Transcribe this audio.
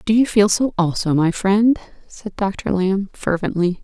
"Do you feel so also, my friend?" said Dr. Lamb fervently.